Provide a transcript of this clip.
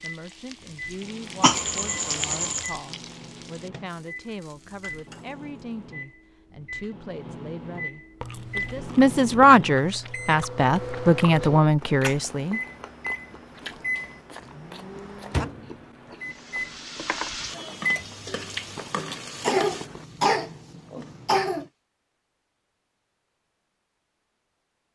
The merchant and Judy walked towards the large hall, where they found a table covered with every dainty and 2 plates laid ready. "Is this Mrs. Rogers?" asked Beth, looking at the woman curiously.